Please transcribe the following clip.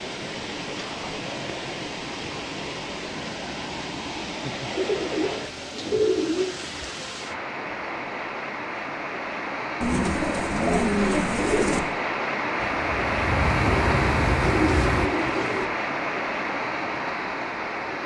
(no speech)